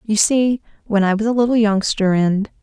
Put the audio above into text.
You see, when I was a little youngster and